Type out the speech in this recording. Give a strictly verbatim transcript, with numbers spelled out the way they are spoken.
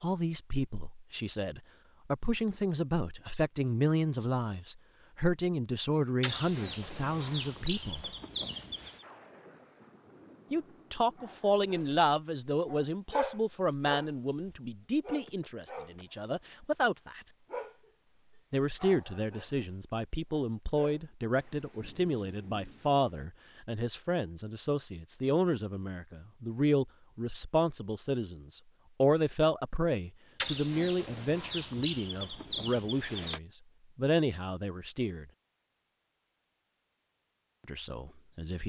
All these people, she said, are pushing things about, affecting millions of lives, hurting and disordering hundreds of thousands of people. You talk of falling in love as though it was impossible for a man and woman to be deeply interested in each other without that. They were steered to their decisions by people employed, directed, or stimulated by Father and his friends and associates, the owners of America, the real, responsible citizens, or they fell a prey to the merely adventurous leading of revolutionaries. But anyhow, they were steered. Or so, as if he